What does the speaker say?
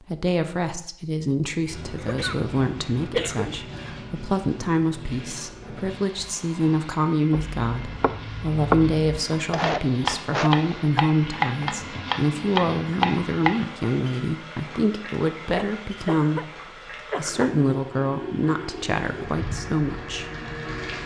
A day of rest it is in truth to those who have learnt to make it such, a pleasant time of peace, a privileged season of commune with God, a loving day of social happiness for home and home ties. And if you will allow me the remark, young lady, I think it would better become a certain little girl not to chatter quite so much.